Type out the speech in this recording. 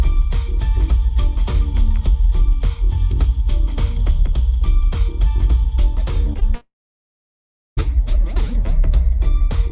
(no speech)